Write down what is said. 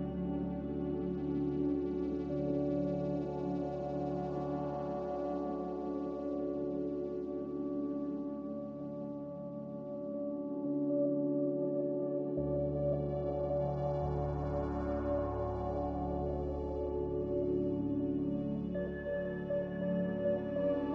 (no speech)